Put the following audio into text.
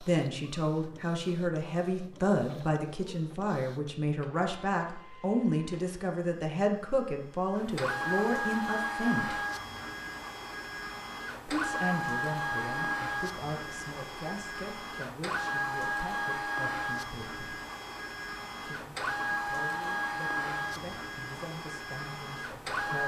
Then she told how she heard a heavy thud by the kitchen fire, which made her rush back, only to discover that the head cook had fallen to the floor in a faint. Prince Andrew went there and took out a small casket from which he drew a packet of newspaper. She told the that I expect the understandings of the